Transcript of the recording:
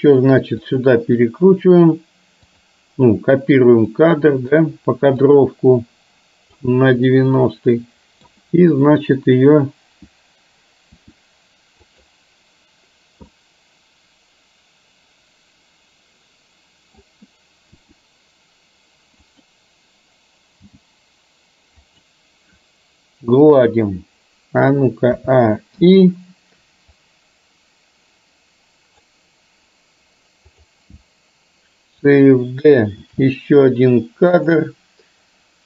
Все, значит, сюда перекручиваем. Ну, копируем кадр, да, покадровку на 90-й. И, значит, ее гладим. А ну-ка, и CFD еще один кадр.